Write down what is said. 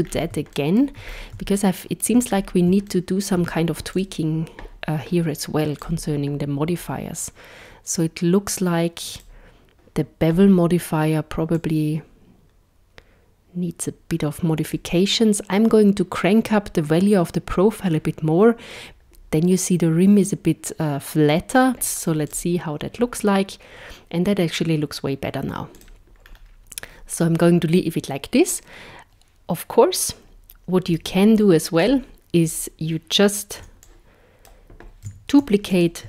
that again, because it seems like we need to do some kind of tweaking here as well concerning the modifiers. So it looks like the bevel modifier probably needs a bit of modifications. I'm going to crank up the value of the profile a bit more. Then you see the rim is a bit flatter. So let's see how that looks like. And that actually looks way better now. So I'm going to leave it like this. Of course, what you can do as well is you just duplicate